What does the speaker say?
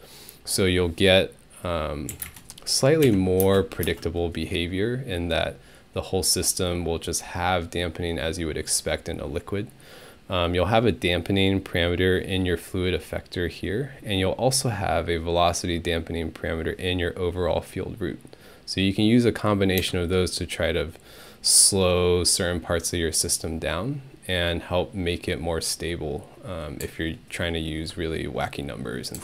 So you'll get slightly more predictable behavior in that the whole system will just have dampening as you would expect in a liquid. You'll have a dampening parameter in your fluid effector here, and you'll also have a velocity dampening parameter in your overall field route. So you can use a combination of those to try to slow certain parts of your system down and help make it more stable if you're trying to use really wacky numbers and